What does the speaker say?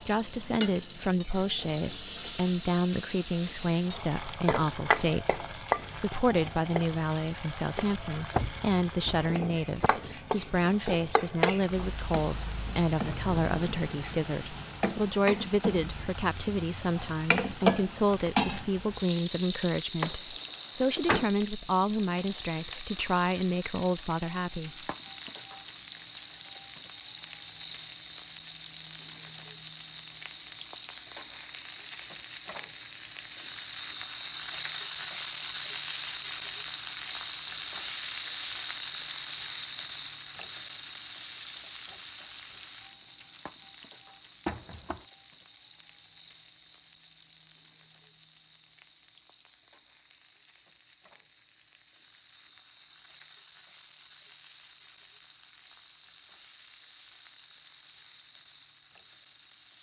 Joss descended from the post-chaise and down the creaking, swaying steps in awful state, supported by the new valet from Southampton and the shuddering native, whose brown face was now livid with cold and of the colour of a turkey's gizzard. Lord George visited her captivity sometimes, and consoled it with feeble gleams of encouragement. So she determined with all her might and strength to try and make her old father happy.